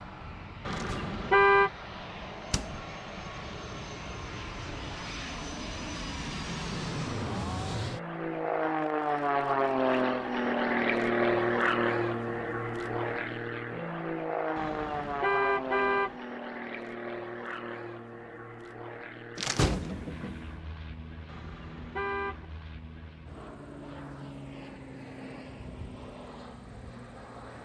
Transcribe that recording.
(no speech)